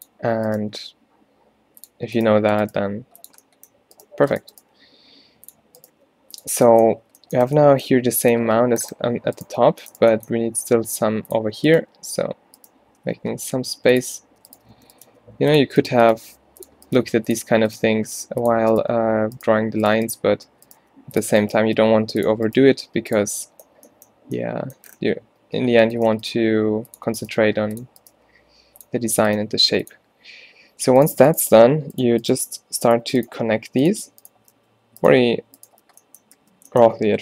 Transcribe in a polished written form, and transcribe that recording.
And if you know that, then perfect. So we have now here the same amount as at the top, but we need still some over here, so making some space. You know, you could have looked at these kind of things while drawing the lines, but at the same time you don't want to overdo it, because yeah, in the end you want to concentrate on the design and the shape. So once that's done, you just start to connect these very roughly at